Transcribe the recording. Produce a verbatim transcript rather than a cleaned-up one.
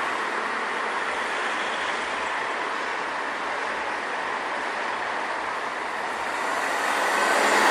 (no speech)